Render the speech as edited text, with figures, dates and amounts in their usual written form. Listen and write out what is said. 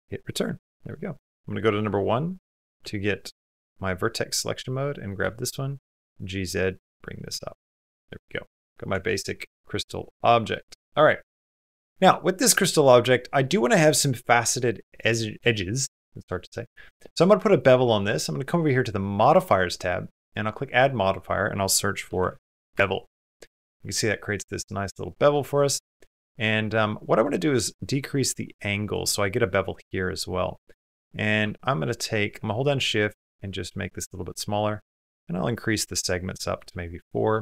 hit return. There we go. I'm going to go to number 1 to get my vertex selection mode and grab this one. GZ, bring this up. There we go. Got my basic crystal object. All right. Now, with this crystal object, I do want to have some faceted edges. It's hard to say. So I'm going to put a bevel on this. I'm going to come over here to the Modifiers tab, and I'll click Add Modifier, and I'll search for bevel. You can see that creates this nice little bevel for us. And what I want to do is decrease the angle, so I get a bevel here as well. And I'm going to hold down Shift and just make this a little bit smaller. And I'll increase the segments up to maybe 4.